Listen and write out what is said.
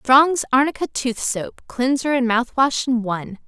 Strong's Arnica Tooth Soap, Cleanser and Mouthwash in 1.